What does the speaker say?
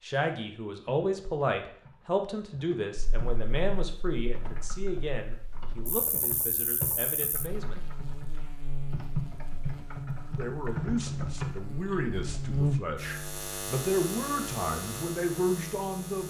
Shaggy, who was always polite, helped him to do this, and when the man was free and could see again, he looked at his visitors with evident amazement. They were a nuisance and a weariness to the flesh, but there were times when they verged on the